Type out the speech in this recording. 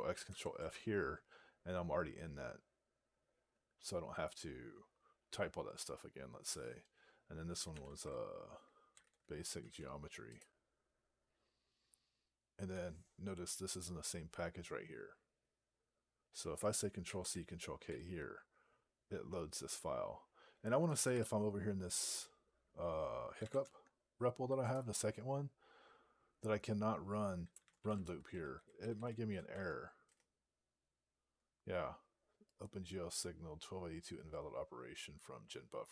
X, Control F here, and I'm already in that. So I don't have to type all that stuff again, let's say. And then this one was basic geometry. And then notice this is in the same package right here. So if I say Control C, Control K here, it loads this file. And I want to say if I'm over here in this hiccup REPL that I have, the second one, that I cannot run loop here. It might give me an error. Yeah, OpenGL signal 1282 invalid operation from GenBuffer.